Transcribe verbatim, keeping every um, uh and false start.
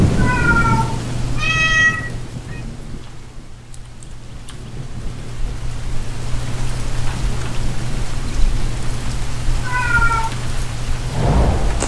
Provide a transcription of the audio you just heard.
(no speech)